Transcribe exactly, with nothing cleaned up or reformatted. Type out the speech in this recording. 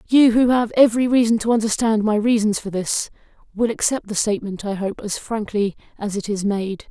You who have every reason to understand my reasons for this will accept the statement, I hope, as frankly as it is made.